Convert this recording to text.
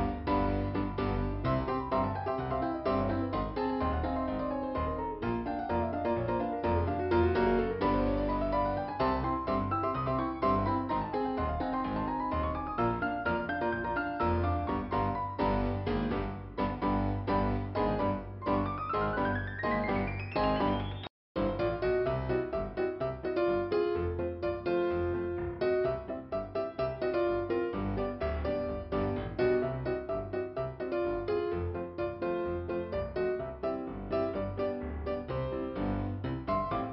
(no speech)